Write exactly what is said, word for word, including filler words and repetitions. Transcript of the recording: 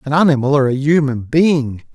an animal or a human being.